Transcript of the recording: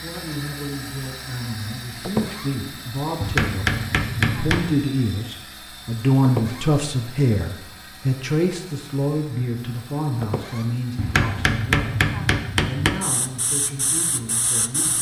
What we have is the bobtail and pointed ears, adorned with tufts of hair, had traced the Sloyd beard to the farmhouse by means of drops of blood. And now, in searching eagerly for